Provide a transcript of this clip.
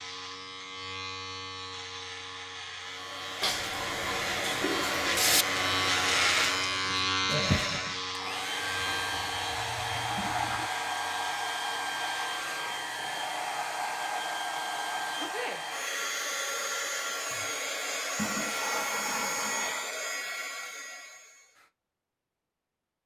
(no speech)